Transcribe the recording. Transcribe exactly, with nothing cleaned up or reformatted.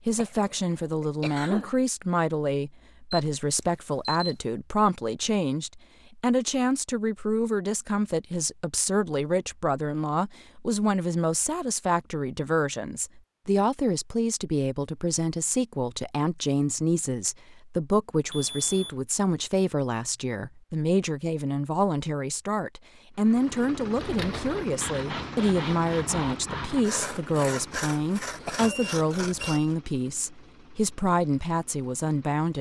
His affection for the little man increased mightily, but his respectful attitude promptly changed, and a chance to reprove or discomfit his absurdly rich brother-in-law was one of his most satisfactory diversions. The author is pleased to be able to present a sequel to Aunt Jane's Nieces, the book which was received with so much favor last year. The Major gave an involuntary start, and then turned to look at him curiously. But he admired so much the piece the girl was playing as the girl who was playing the piece. His pride in Patsy was unbounded.